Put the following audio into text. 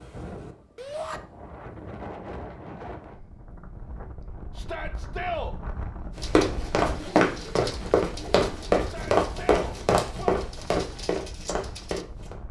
What? Stand still!